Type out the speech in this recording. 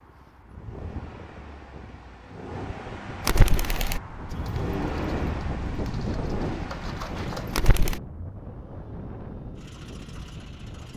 (no speech)